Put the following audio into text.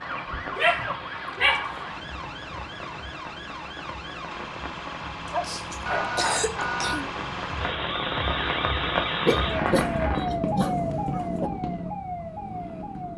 (no speech)